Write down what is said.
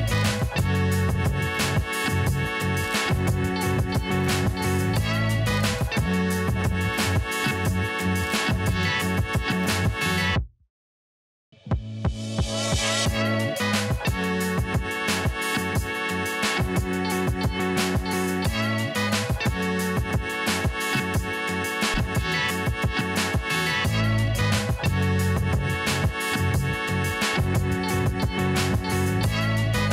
(no speech)